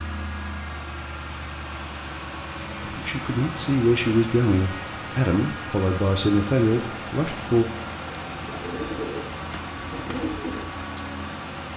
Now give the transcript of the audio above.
She could not see where she was going. Adam, followed by Sir Nathaniel, rushed for